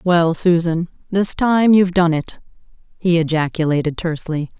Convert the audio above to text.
"Well, Susan, this time you've done it," he ejaculated tersely.